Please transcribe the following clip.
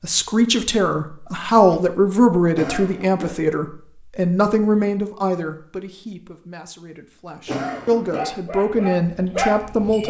A screech of terror, a howl that reverberated through the amphitheater, and nothing remained of either but a heap of macerated flesh. Drilgoes had broken in and trapped the multitude